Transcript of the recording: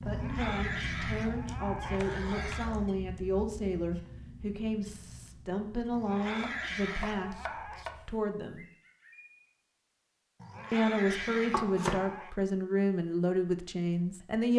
Button-Bright turned also and looked solemnly at the old sailor, who came stumping along the path toward them. Mariana was hurried to a dark prison room and loaded with chains, and the